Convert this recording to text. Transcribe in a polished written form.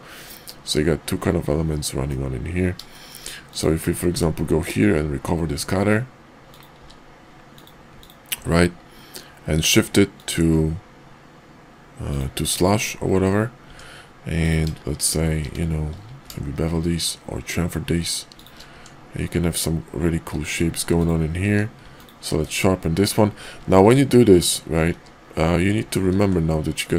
So you got two kind of elements running on in here. So if we, for example, go here and recover the scatter, right, and shift it to slush or whatever, and let's say, you know, maybe bevel these or chamfer these, you can have some really cool shapes going on in here. So let's sharpen this one. Now when you do this, right, you need to remember now that you